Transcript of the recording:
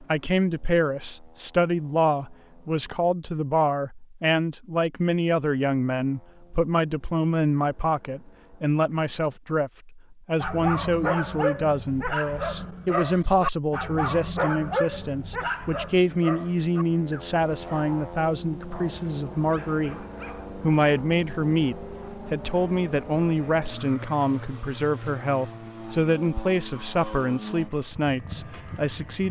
I came to Paris, studied law, was called to the bar, and, like many other young men, put my diploma in my pocket and let myself drift, as one so easily does in Paris. It was impossible to resist an existence which gave me an easy means of satisfying the 1,000 caprices of Marguerite, whom I had made her meet, had told me that only rest and calm could preserve her health, so that in place of supper and sleepless nights, I succeeded